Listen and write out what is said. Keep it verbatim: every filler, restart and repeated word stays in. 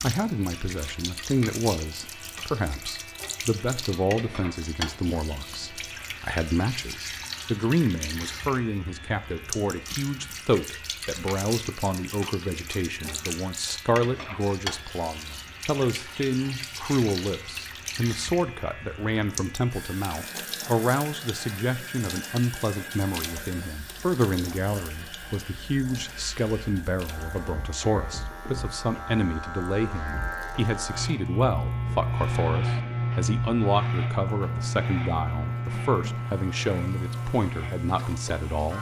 I had in my possession a thing that was, perhaps, the best of all defenses against the Morlocks. I had matches. The Green Man was hurrying his captive toward a huge thoat that browsed upon the ochre vegetation of the once scarlet, gorgeous clog. Fellow's thin, cruel lips, and the sword cut that ran from temple to mouth, aroused the suggestion of an unpleasant memory within him. Further in the gallery was the huge skeleton barrel of a Brontosaurus. Because of some enemy to delay him, he had succeeded well, thought Carthoris, as he unlocked the cover of the second dial, the first having shown that its pointer had not been set at all.